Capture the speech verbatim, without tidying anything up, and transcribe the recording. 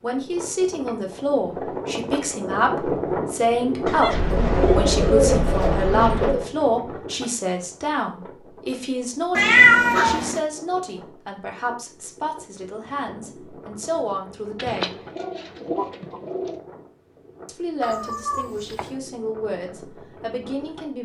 When he's sitting on the floor, she picks him up, saying up. When she puts him from her lap to the floor, she says down. If he is naughty, she says naughty, and perhaps spats his little hands, and so on through the day. Successfully learn to distinguish a few single words, a beginning can be